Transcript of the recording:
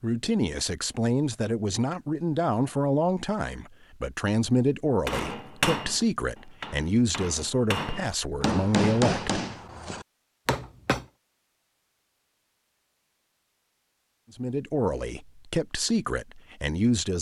Rutinius explains that it was not written down for a long time, but transmitted orally, kept secret, and used as a sort of password among the elect. Transmitted orally, kept secret, and used as